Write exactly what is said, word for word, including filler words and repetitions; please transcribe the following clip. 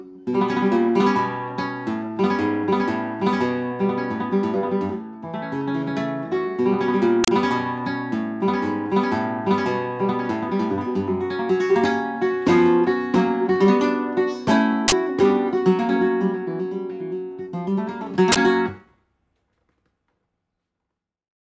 (no speech)